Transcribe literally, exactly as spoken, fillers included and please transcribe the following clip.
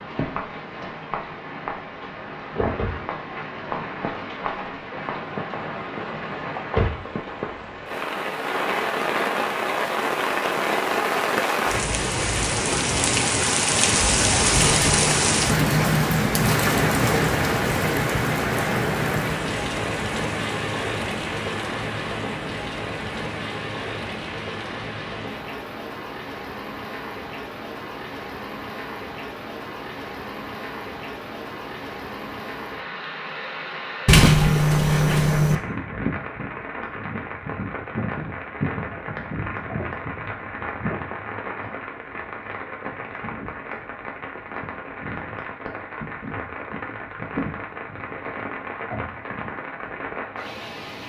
(no speech)